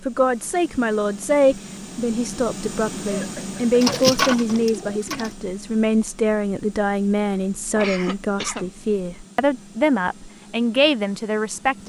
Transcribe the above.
"For God's sake, my lord, say—" Then he stopped abruptly, and being forced on his knees by his captors, remained staring at the dying man in sudden and ghastly fear. Gathered them up and gave them to their respective